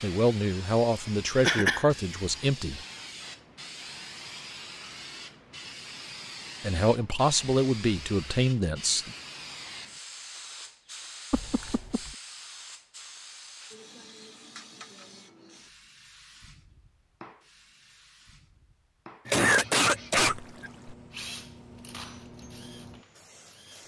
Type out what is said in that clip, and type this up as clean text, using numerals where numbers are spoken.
They well knew how often the treasury of Carthage was empty, and how impossible it would be to obtain thence